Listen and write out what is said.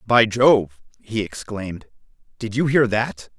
"By Jove!" he exclaimed. "Did you hear that?"